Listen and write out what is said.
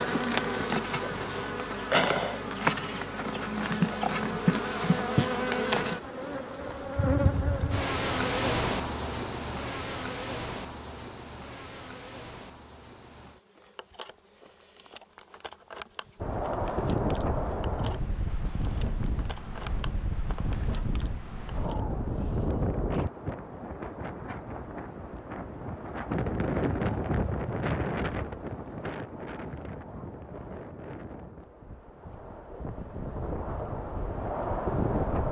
(no speech)